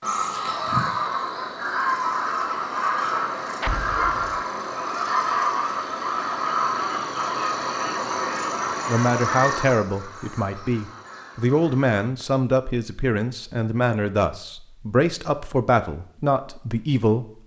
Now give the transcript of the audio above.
No matter how terrible it might be. The old man summed up his appearance and manner thus: braced up for battle, not the evil